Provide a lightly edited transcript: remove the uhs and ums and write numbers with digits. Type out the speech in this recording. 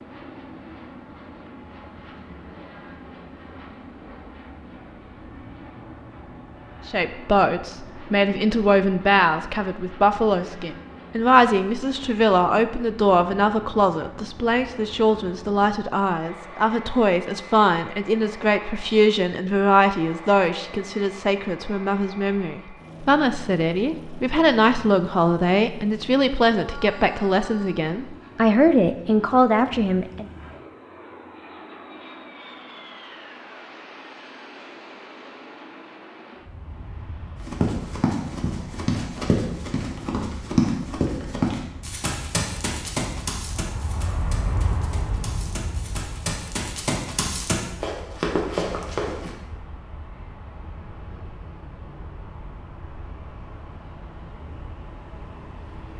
shaped boats made of interwoven boughs covered with buffalo skin. And rising, Mrs. Travilla opened the door of another closet, displaying to the children's delighted eyes other toys as fine and in as great profusion and variety as those she considered sacred to her mother's memory. "Mamma," said Eddie, "we've had a nice long holiday, and it's really pleasant to get back to lessons again." I heard it and called after him.